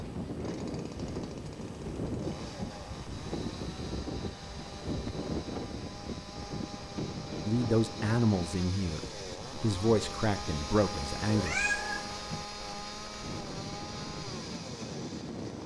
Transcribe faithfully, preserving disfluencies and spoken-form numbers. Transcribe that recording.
Lead those animals in here. His voice cracked and broke as anger.